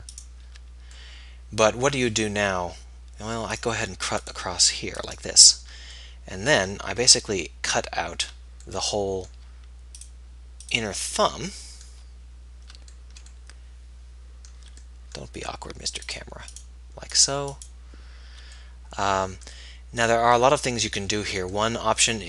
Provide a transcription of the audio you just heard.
But what do you do now? Well, I go ahead and cut across here like this. And then I basically cut out the whole inner thumb. Don't be awkward, Mr. Camera. Like so. Now there are a lot of things you can do here. One option